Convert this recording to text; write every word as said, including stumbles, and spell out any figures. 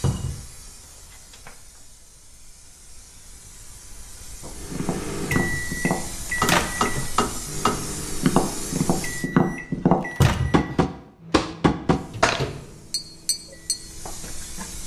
(no speech)